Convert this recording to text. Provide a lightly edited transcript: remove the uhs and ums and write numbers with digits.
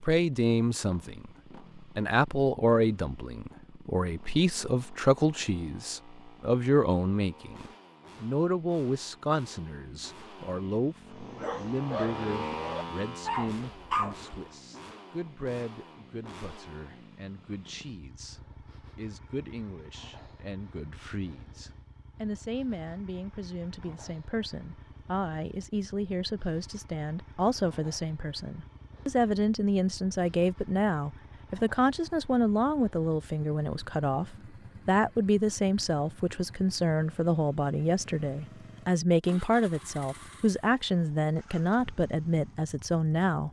Pray name something, an apple or a dumpling, or a piece of truckle cheese of your own making. Notable Wisconsiners are loaf, Limburger, Redskin, and Swiss. Good bread, good butter, and good cheese is good English and good Frese. And the same man being presumed to be the same person, I is easily here supposed to stand also for the same person. This is evident in the instance I gave but now. If the consciousness went along with the little finger when it was cut off, that would be the same self which was concerned for the whole body yesterday, as making part of itself, whose actions then it cannot but admit as its own now.